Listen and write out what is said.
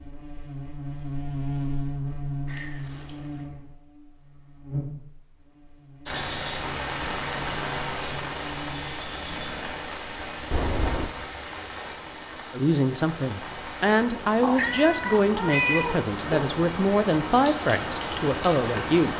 Losing something. And I was just going to make you a present that is worth more than 5 francs to a fellow like you.